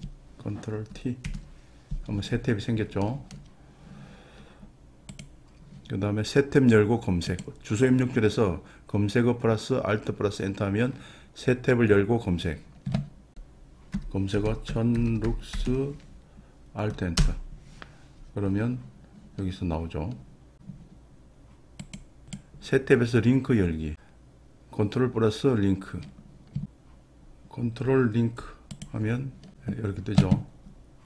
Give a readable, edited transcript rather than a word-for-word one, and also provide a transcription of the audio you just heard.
컨트롤 T 하면 새 탭이 생겼죠. 그 다음에 새 탭 열고 검색, 주소 입력줄에서 검색어 플러스 알트 플러스 엔터 하면 새 탭을 열고 검색, 검색어 천룩스 알트 엔터 그러면 여기서 나오죠. 새 탭에서 링크 열기, 컨트롤 플러스 링크, 컨트롤 링크 하면 이렇게 뜨죠.